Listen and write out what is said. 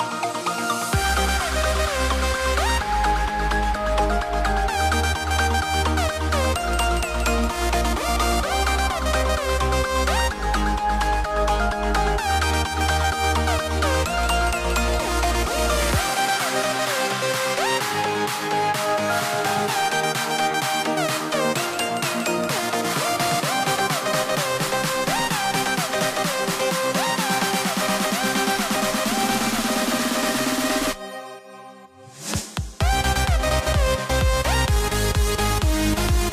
(no speech)